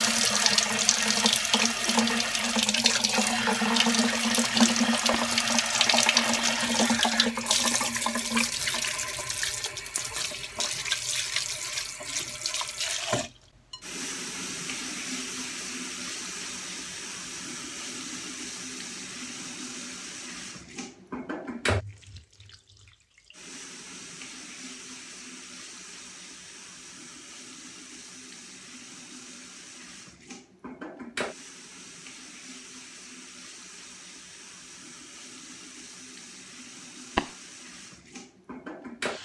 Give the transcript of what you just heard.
(no speech)